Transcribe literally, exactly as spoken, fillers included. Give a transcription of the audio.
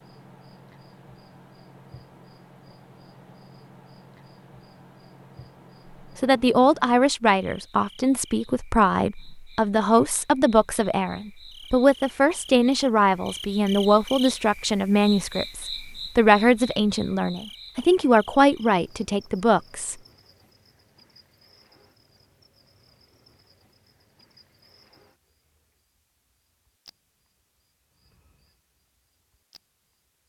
So that the old Irish writers often speak with pride of the hosts of the books of Erin. But with the first Danish arrivals began the woeful destruction of manuscripts, the records of ancient learning. I think you are quite right to take the books.